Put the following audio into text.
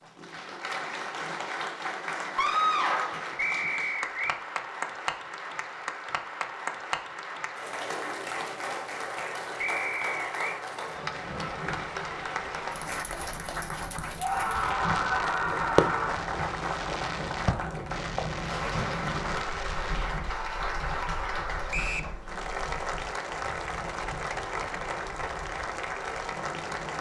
(no speech)